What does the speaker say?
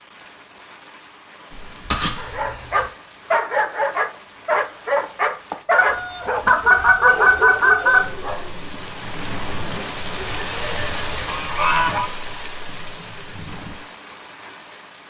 (no speech)